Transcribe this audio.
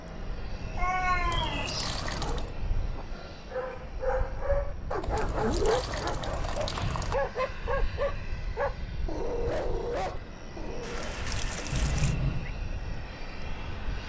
(no speech)